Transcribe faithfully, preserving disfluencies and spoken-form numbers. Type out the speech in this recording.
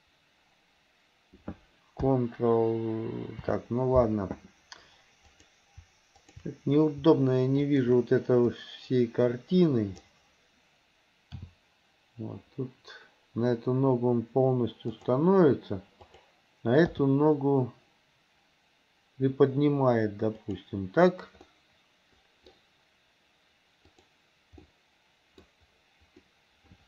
Ctrl. Так, ну ладно. Это неудобно, я не вижу вот этого всей картины. Вот тут на эту ногу он полностью становится. На эту ногу приподнимает, допустим, так.